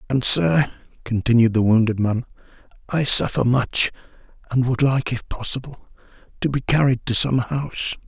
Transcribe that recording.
"And, sir," continued the wounded man, "I suffer much, and would like, if possible, to be carried to some house."